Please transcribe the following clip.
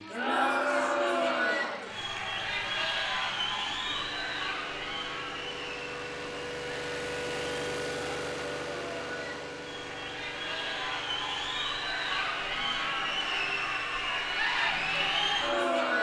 (no speech)